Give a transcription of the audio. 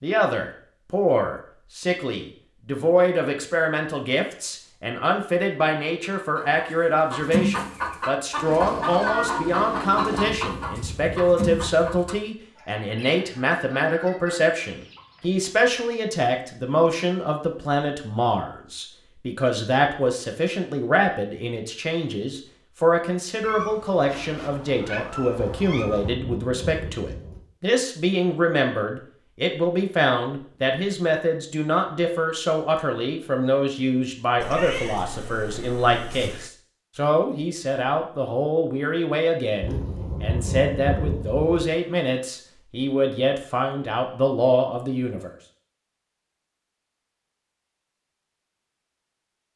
The other, poor, sickly, devoid of experimental gifts, and unfitted by nature for accurate observation, but strong almost beyond competition in speculative subtlety and innate mathematical perception. He especially attacked the motion of the planet Mars, because that was sufficiently rapid in its changes for a considerable collection of data to have accumulated with respect to it. This being remembered, it will be found that his methods do not differ so utterly from those used by other philosophers in like case. So he set out the whole weary way again, and said that with those 8 minutes he would yet find out the law of the universe.